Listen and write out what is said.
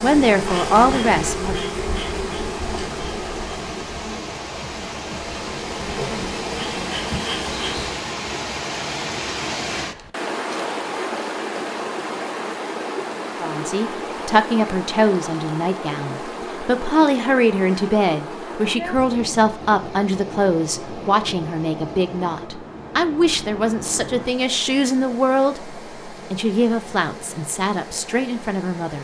When therefore all the rest Phronsie, tucking up her toes under the nightgown. But Polly hurried her into bed, where she curled herself up under the clothes, watching her make a big knot. "I wish there wasn't such a thing as shoes in the world!" And she gave a flounce and sat up straight in front of her mother.